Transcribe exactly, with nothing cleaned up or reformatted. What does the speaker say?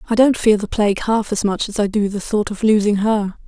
I don't fear the plague half as much as I do the thought of losing her.